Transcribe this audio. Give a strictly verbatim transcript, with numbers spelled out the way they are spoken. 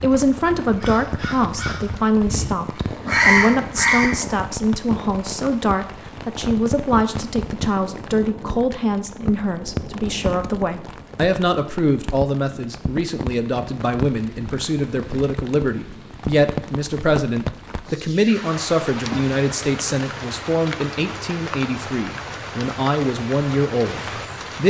It was in front of a dark house that they finally stopped, and went up the stone steps into a hall so dark that she was obliged to take the child's dirty cold hands in hers to be sure of the way. I have not approved all the methods recently adopted by women in pursuit of their political liberty. Yet, Mister President, the Committee on Suffrage of the United States Senate was formed in eighteen eighty-three, when I was one year old.